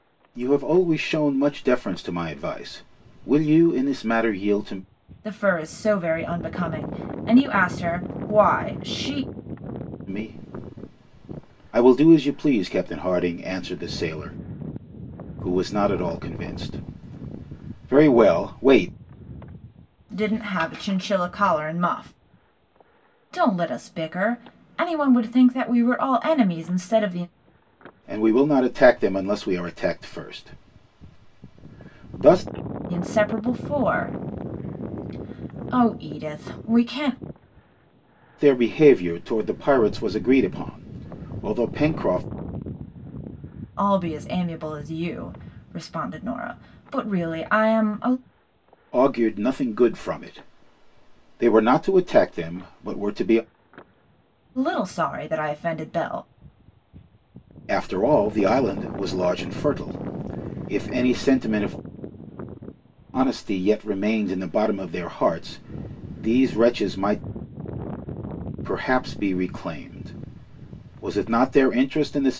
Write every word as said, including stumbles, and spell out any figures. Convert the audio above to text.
You have always shown much deference to my advice. Will you in this matter yield to me? The fur is so very unbecoming, and you asked her, why, she... Me? I will do as you please, Captain Harding, answered the sailor, who was not at all convinced. Very well, wait. Didn't have a chinchilla collar and muff. Don't let us bicker. Anyone would think that we were all enemies instead of the... And we will not attack them unless we are attacked first. Thus... The inseparable four. Oh, Edith, we can't... Their behavior toward the pirates was agreed upon, although Pencroft... I'll be as amiable as you, responded Nora, but really I am... A... augured nothing good from it. They were not to attack them, but were to be... A little sorry that I offended Belle. After all, the island was large and fertile. If any sentiment of honesty yet remained in the bottom of their hearts, these wretches might perhaps be reclaimed. Was it not their interest in the